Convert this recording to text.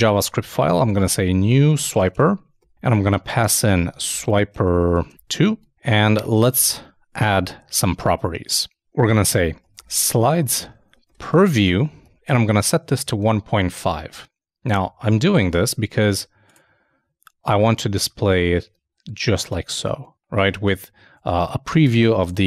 JavaScript file. I'm going to say new swiper, and I'm going to pass in swiper2, and let's add some properties. We're going to say slides per view, and I'm going to set this to 1.5. Now I'm doing this because I want to display it just like so, right? With a preview of the